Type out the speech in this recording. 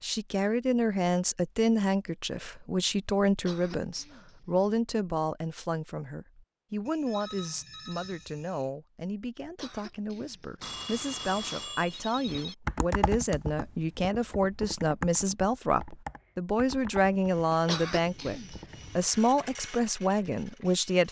She carried in her hands a thin handkerchief, which she tore into ribbons, rolled into a ball, and flung from her. He wouldn't want his mother to know, and he began to talk in a whisper. "Mrs. Belthrop, I tell you what it is, Edna. You can't afford to snub Mrs. Belthrop." The boys were dragging along the banquet a small express wagon, which they had